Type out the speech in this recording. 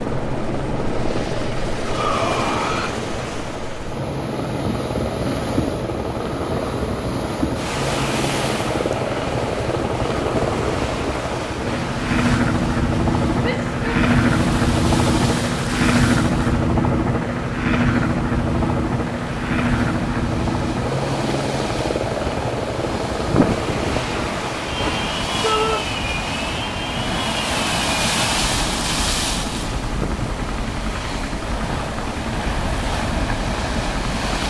(no speech)